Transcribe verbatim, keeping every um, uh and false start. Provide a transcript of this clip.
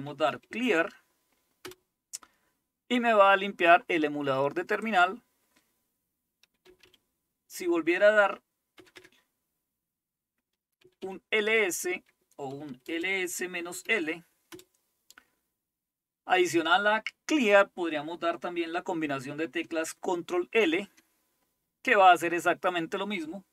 Vamos a dar clear y me va a limpiar el emulador de terminal. Si volviera a dar un ls o un ls-l adicional a clear, podríamos dar también la combinación de teclas control L, que va a hacer exactamente lo mismo.